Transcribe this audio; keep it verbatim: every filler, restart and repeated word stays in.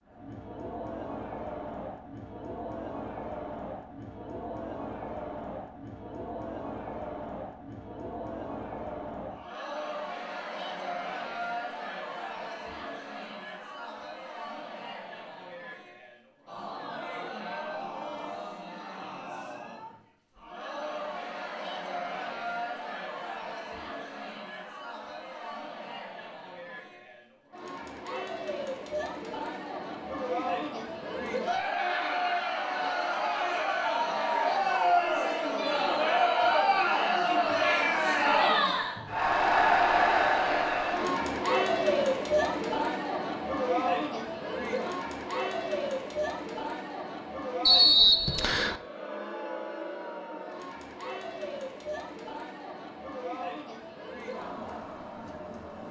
(no speech)